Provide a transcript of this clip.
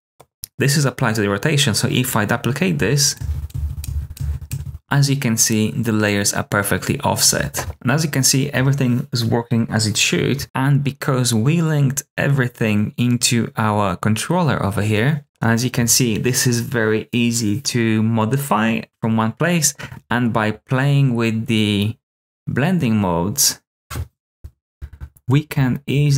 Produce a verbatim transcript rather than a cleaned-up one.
this is applied to the rotation. So if I duplicate this, as you can see, the layers are perfectly offset. And as you can see, everything is working as it should. And because we linked everything into our controller over here, as you can see, this is very easy to modify from one place. And by playing with the blending modes, we can easily